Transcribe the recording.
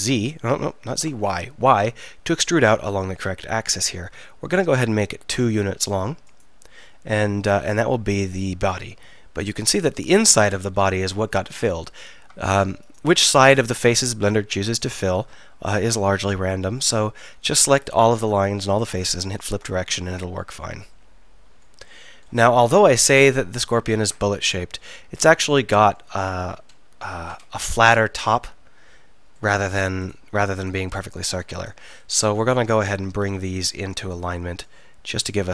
Z, no, not Z, Y to extrude out along the correct axis here. We're going to go ahead and make it 2 units long, and that will be the body. But you can see that the inside of the body is what got filled. Which side of the faces Blender chooses to fill is largely random, so just select all of the lines and all the faces and hit flip direction and it'll work fine. Now, although I say that the scorpion is bullet-shaped, it's actually got a flatter top rather than being perfectly circular. So we're going to go ahead and bring these into alignment just to give us